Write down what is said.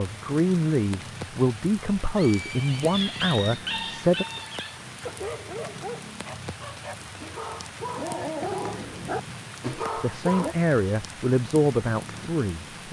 of green leaves will decompose in 1 hour 7. The same area will absorb about 3.